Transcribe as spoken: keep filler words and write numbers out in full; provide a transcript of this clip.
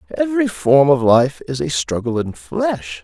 Every form of life is a struggle in flesh.